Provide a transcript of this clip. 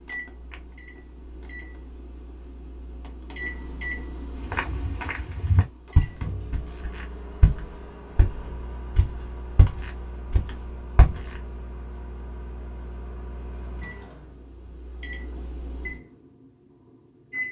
(no speech)